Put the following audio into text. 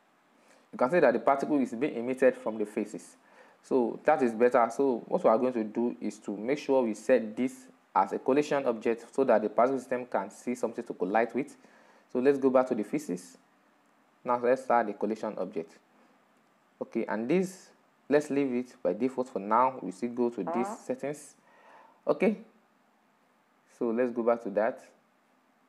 you can see that the particle is being emitted from the faces. So that is better. So what we are going to do is to make sure we set this as a collation object so that the particle system can see something to collide with. So let's go back to the physics. Now let's start the collation object. Okay, and this, let's leave it by default for now. We still go to these settings. Okay, so let's go back to that.